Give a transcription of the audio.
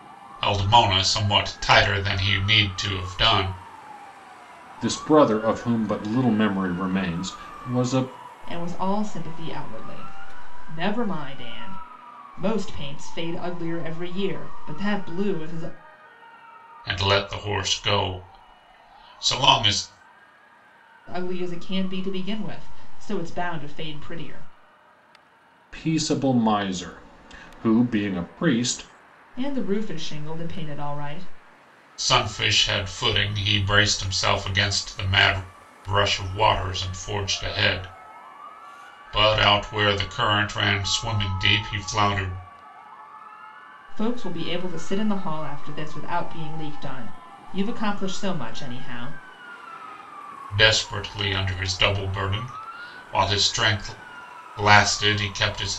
held Mona somewhat tighter than he need to have done. This brother, of whom but little memory remains, was all sympathy outwardly. Never mind, Anne. Most paints fade uglier every year, but that blue is his... And let the horse go. So long as... ugly as it can be to begin with, so it's bound to fade prettier. Peaceable miser, who, being a priest... And the roof is shingled and painted all right. Sunfish had footing. He braced himself against the mad rush of waters and forged ahead. But out where the current ran swimming deep, he floundered. Folks will be able to sit in the hall after this without being leaked on. You've accomplished so much, anyhow. Desperately under his double burden, while his strength lasted, he kept his